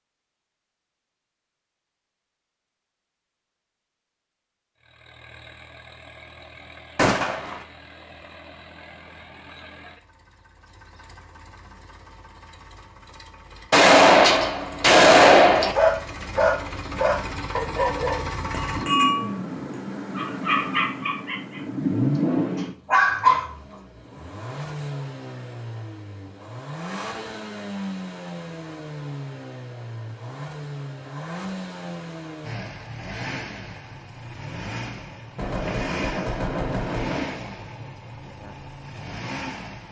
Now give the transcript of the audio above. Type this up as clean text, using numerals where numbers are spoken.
(no speech)